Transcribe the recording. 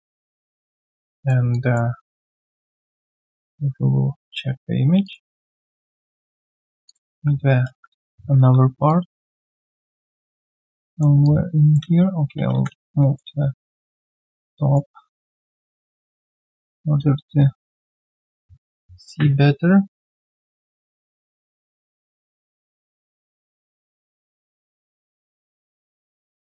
And if we will check the image, another part somewhere in here. Okay, I'll move to the top in order to see better.